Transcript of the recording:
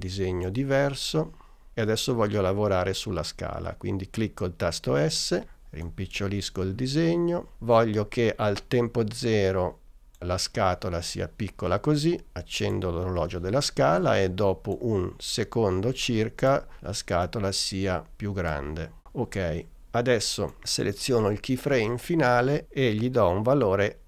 disegno diverso e adesso voglio lavorare sulla scala, quindi clicco il tasto S, rimpicciolisco il disegno, voglio che al tempo 0 la scatola sia piccola così, accendo l'orologio della scala e dopo un secondo circa la scatola sia più grande. Ok, adesso seleziono il keyframe finale e gli do un valore